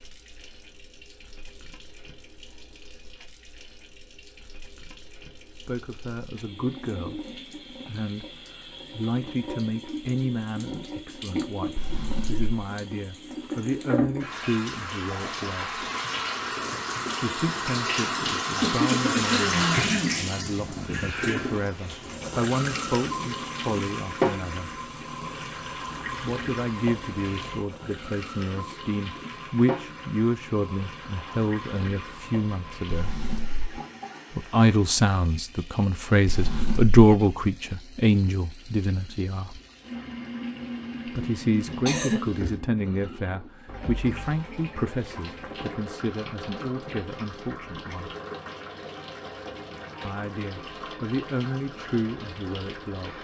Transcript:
Spoke of her as a good girl and likely to make any man an excellent wife. This is my idea of the only true heroic love. The sweet friendship is balm of my life, and I've lost it, I fear, forever, by one fault and folly after another. What would I give to be restored to the place in your esteem, which, you assured me, I held only a few months ago? What idle sounds, the common phrases, adorable creature, angel, divinity are. But he sees great difficulties attending the affair, which he frankly professes to consider as an altogether unfortunate one. My idea of the only true and heroic love.